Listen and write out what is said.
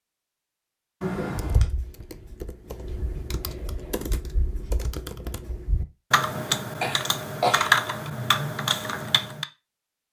(no speech)